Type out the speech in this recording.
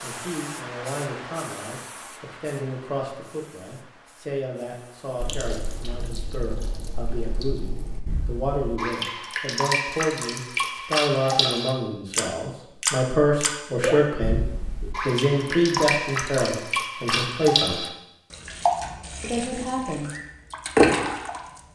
the key and align the comrade extending across the footrest, say on that solitary mountain spur of the Abruzzi, the Waterloo Road, and both cordially skyrocketing among themselves. My purse or shirt pin was in predestined peril and took place on it. Then what happened?